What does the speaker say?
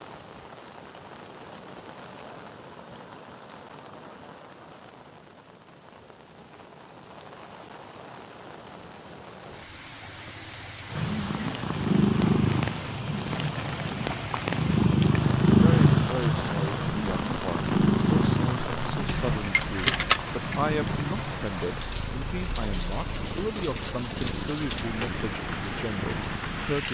I am not offended. In case I am not, worthy of some considerable message to the general.